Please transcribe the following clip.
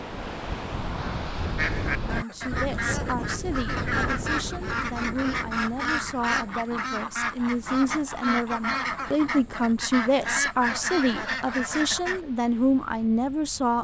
And she is actually a musician than whom I never saw a better voice in the Zinzes and the Runner. Lately come to this our city, a musician than whom I never saw